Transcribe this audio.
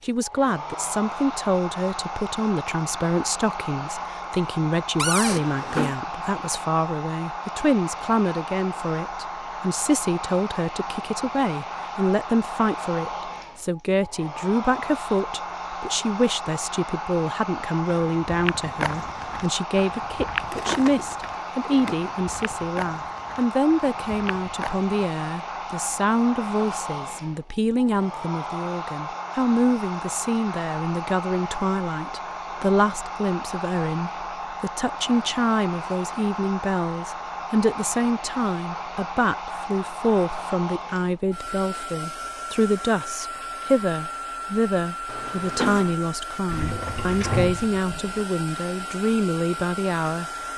She was glad that something told her to put on the transparent stockings, thinking Reggie Wiley might be out, but that was far away. The twins clamoured again for it, and Sissy told her to kick it away and let them fight for it. So Gertie drew back her foot, but she wished their stupid ball hadn't come rolling down to her, and she gave a kick, but she missed, and Edie and Sissy laughed. And then there came out upon the air the sound of voices and the pealing anthem of the organ. How moving the scene there in the gathering twilight, the last glimpse of Erin, the touching chime of those evening bells, and at the same time a bat flew forth from the ivied belfry, through the dusk, hither, thither, with a tiny lost cry. I was gazing out of the window dreamily by the hour,